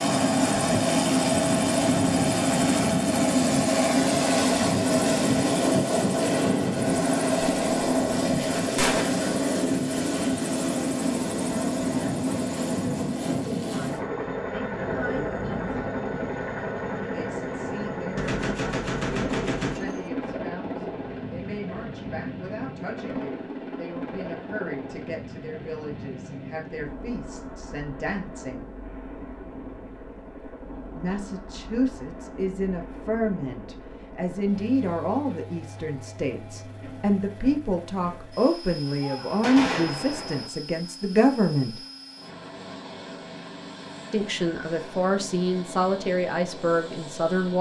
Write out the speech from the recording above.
To get to their villages and have their feasts and dancing. Massachusetts is in a ferment, as indeed are all the eastern states, and the people talk openly of armed resistance against the government. Extinction of a far-seen solitary iceberg in southern